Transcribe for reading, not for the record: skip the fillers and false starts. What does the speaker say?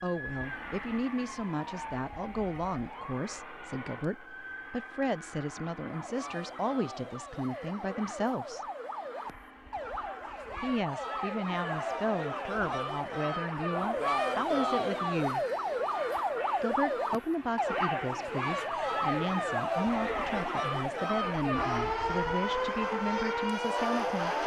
"Oh, well, if you need me so much as that, I'll go along, of course," said Gilbert. But Fred said his mother and sisters always did this kind of thing by themselves. P.S. We've been having a spell of terrible hot weather in Beulah. How is it with you? Gilbert, open the box of eatables, please. And Nancy, unlock the trunk that has the bed linen in it. I would wish to be remembered to Mrs. Hamilton.